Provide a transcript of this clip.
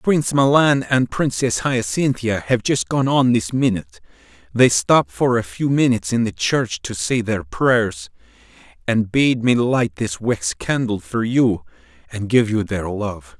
Prince Milan and Princess Hyacinthia have just gone on this minute. They stopped for a few minutes in the church to say their prayers and bade me light this wax candle for you and give you their love.